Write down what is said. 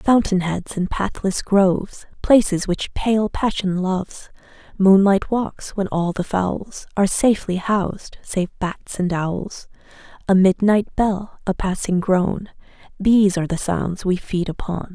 fountainheads and pathless groves, places which pale passion loves, moonlight walks when all the fowls are safely housed, save bats and owls, a midnight bell, a passing groan, these are the sounds we feed upon.